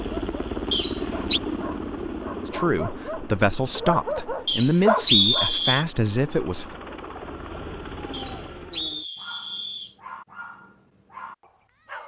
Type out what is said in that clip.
True, the vessel stopped in the mid-sea as fast as if it was...